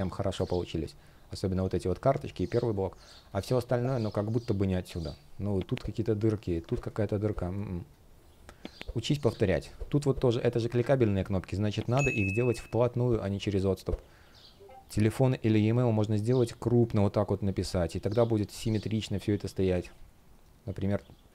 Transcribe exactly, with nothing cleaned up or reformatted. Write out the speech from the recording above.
хорошо получились. Особенно вот эти вот карточки и первый блок. А все остальное, ну, как будто бы не отсюда. Ну, тут какие-то дырки, тут какая-то дырка. М-м. Учись повторять. Тут вот тоже, это же кликабельные кнопки, значит, надо их сделать вплотную, а не через отступ. Телефон или e-mail можно сделать крупно, вот так вот написать, и тогда будет симметрично все это стоять. Например,